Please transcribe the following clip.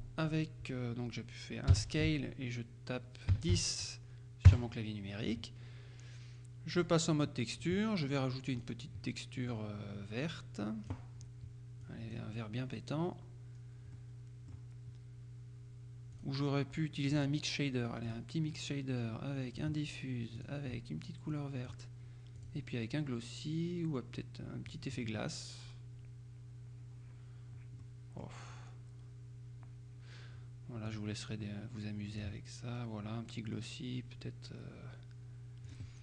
avec, donc je fais un scale et je tape 10 sur mon clavier numérique. Je passe en mode texture, je vais rajouter une petite texture verte, allez, un vert bien pétant, où j'aurais pu utiliser un mix shader, allez, un petit mix shader avec un diffuse, avec une petite couleur verte, et puis avec un glossy, ou peut-être un petit effet glace. Oh. Voilà, je vous laisserai vous amuser avec ça, voilà, un petit glossy, peut-être...